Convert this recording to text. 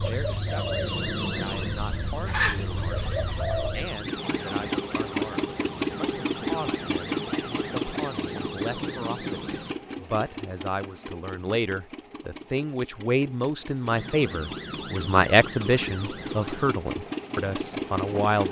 Their discovery that I am not harmful to the Martians, and that I was unarmed, must have caused them to look upon me with less ferocity. But, as I was to learn later, the thing which weighed most in my favor was my exhibition of hurtling us on a wild